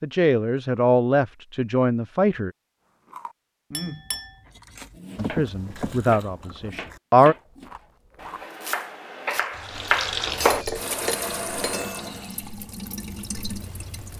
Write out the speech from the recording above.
The jailers had all left to join the fighters in prison without opposition.